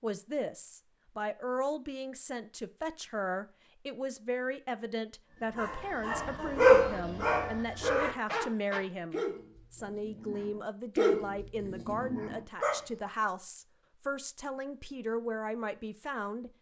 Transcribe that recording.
was this: by Earl being sent to fetch her, it was very evident that her parents approved of him, and that she would have to marry him. Sunny gleam of the daylight in the garden attached to the house, first telling Peter where I might be found,